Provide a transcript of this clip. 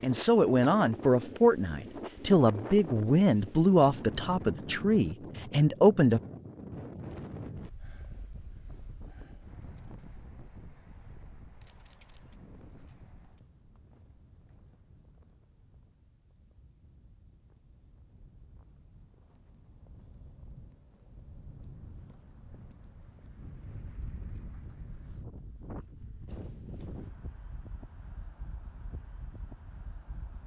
And so it went on for a fortnight, till a big wind blew off the top of the tree and opened a